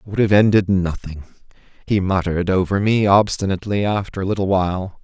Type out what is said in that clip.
would have ended nothing, he muttered over me obstinately after a little while.